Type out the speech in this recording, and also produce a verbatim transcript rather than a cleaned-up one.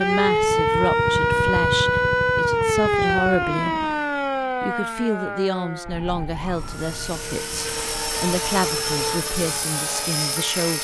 A massive ruptured flesh. It had suffered horribly. You could feel that the arms no longer held to their sockets, and the clavicles were piercing the skin of the shoulder.